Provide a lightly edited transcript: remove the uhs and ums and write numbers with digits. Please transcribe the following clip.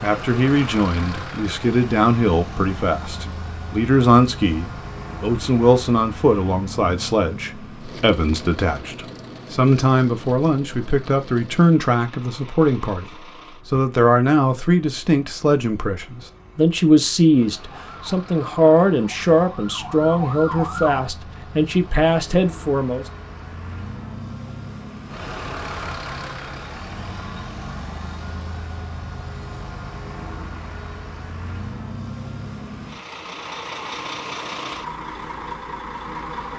After he rejoined, we skidded downhill pretty fast. Leaders on ski, Oates and Wilson on foot alongside sledge. Evans detached. Sometime before lunch, we picked up the return track of the supporting party, so that there are now 3 distinct sledge impressions. Then she was seized. Something hard and sharp and strong held her fast, and she passed head foremost.